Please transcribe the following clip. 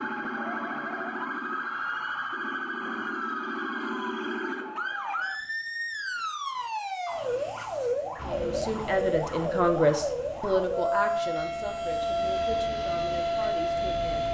Soon evident in Congress, political action on suffrage had moved the two dominant parties to advance